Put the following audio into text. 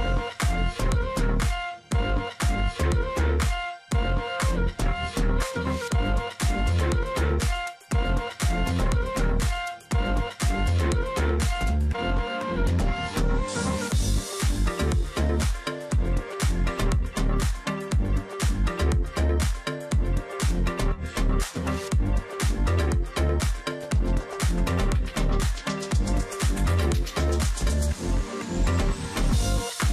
(no speech)